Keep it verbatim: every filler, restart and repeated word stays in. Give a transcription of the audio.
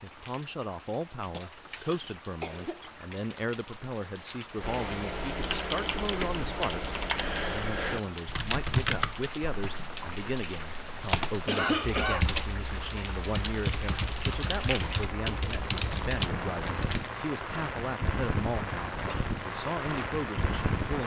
If Tom shut off all power, coasted for a moment, and then ere the propeller had ceased revolving, if he could start the motor on the spark, the silent cylinders might pick up with the others and begin again. Tom opened up a big gap between his machine and the one nearest him, which at that moment was the Antoinette with the Spaniard driving her. He was half a lap ahead of them all now, and he saw Andy Foger's machine pulling